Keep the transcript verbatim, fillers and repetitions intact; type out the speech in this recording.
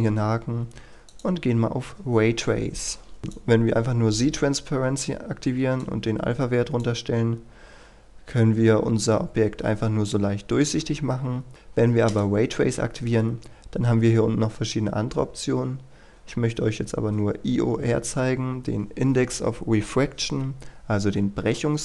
hier Haken und gehen mal auf Raytrace. Wenn wir einfach nur Z-Transparency aktivieren und den Alpha-Wert runterstellen, können wir unser Objekt einfach nur so leicht durchsichtig machen. Wenn wir aber Raytrace aktivieren, dann haben wir hier unten noch verschiedene andere Optionen. Ich möchte euch jetzt aber nur I O R zeigen, den Index of Refraction, also den Brechungs